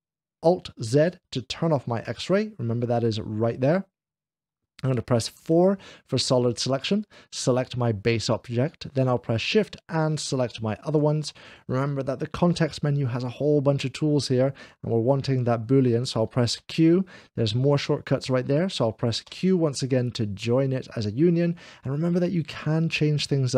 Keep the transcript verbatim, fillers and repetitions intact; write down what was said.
Alt Z to turn off my X-ray. Remember, that is right there. I'm going to press four for solid selection, select my base object, then I'll press Shift and select my other ones. Remember that the context menu has a whole bunch of tools here, and we're wanting that Boolean, so I'll press Q. There's more shortcuts right there, so I'll press Q once again to join it as a union. And remember that you can change things